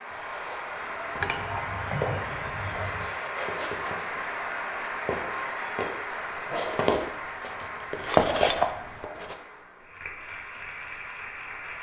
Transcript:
(no speech)